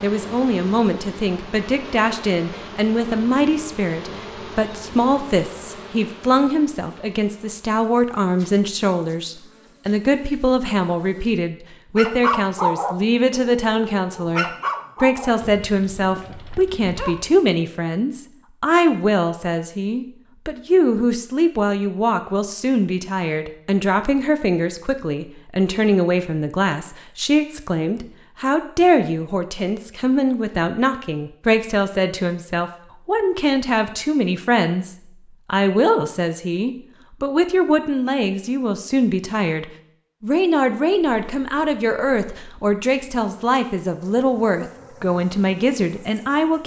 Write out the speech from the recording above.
There was only a moment to think, but Dick dashed in, and with a mighty spirit, but small fists, he flung himself against the stalwart arms and shoulders. And the good people of Hamel repeated with their councillors, "Leave it to the town councillor." Drakestail said to himself, "We can't be too many friends." "I will," says he, "but you who sleep while you walk will soon be tired." And dropping her fingers quickly and turning away from the glass, she exclaimed, "How dare you, Hortense, come in without knocking?" Drakestail said to himself, "One can't have too many friends." "I will," says he, "but with your wooden legs you will soon be tired. Reynard, Reynard, come out of your earth, or Drakestail's life is of little worth. Go into my gizzard, and I will